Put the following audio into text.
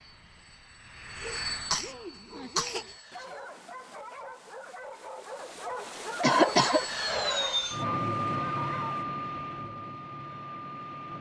(no speech)